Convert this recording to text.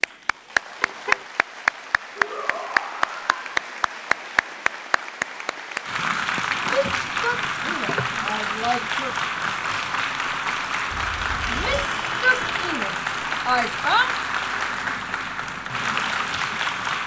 Mr. Penis. Alles klar?